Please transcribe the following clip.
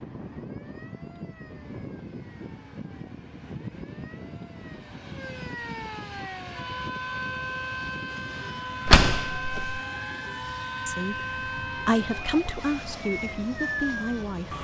I have come to ask you if you will be my wife.